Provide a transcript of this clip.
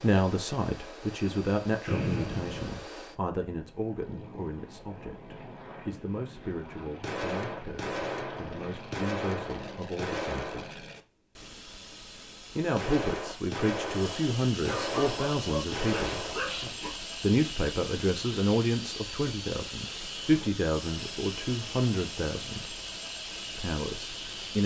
Now the sight, which is without natural imitation, either in its organ or in its object, is the most spiritual, the most perfect, and the most universal of all the senses. In our pulpits we preach to a few hundreds or thousands of people. The newspaper addresses an audience of 20,000, 50,000 or 200,000. Powers. In